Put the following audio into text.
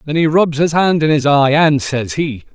Then he rubs his hand in his eye and says he,